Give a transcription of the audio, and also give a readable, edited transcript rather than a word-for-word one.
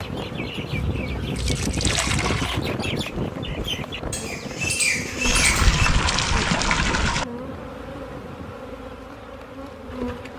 (no speech)